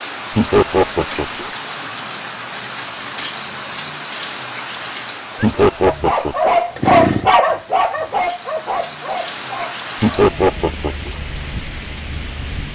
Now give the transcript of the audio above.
(no speech)